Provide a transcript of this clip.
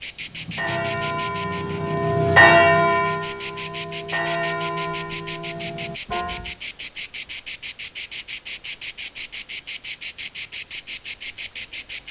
(no speech)